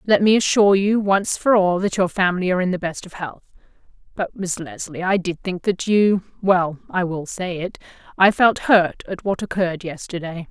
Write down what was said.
Let me assure you once for all that your family are in the best of health. But, Miss Leslie, I did think that you, well, I will say it, I felt hurt at what occurred yesterday.